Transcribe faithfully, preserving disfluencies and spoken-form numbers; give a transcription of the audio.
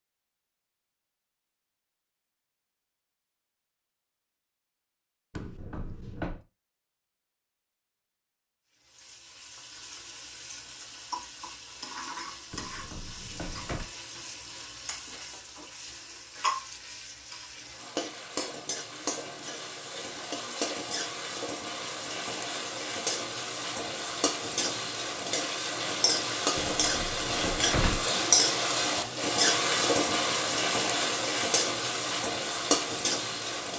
(no speech)